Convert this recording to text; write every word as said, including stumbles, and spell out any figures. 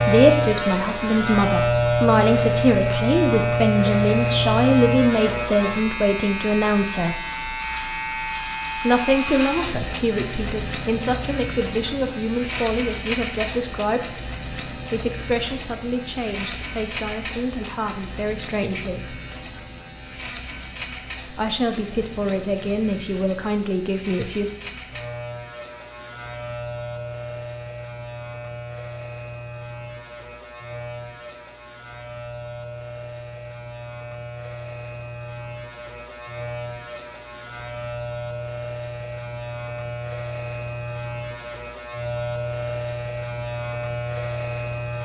They stood my husband's mother, smiling satirically, with Benjamin's shy little maidservant waiting to announce her. "Nothing to laugh at," he repeated, "in such an exhibition of human folly as you have just described." His expression suddenly changed, his face darkened and hardened very strangely. "I shall be fit for it again if you will kindly give me a few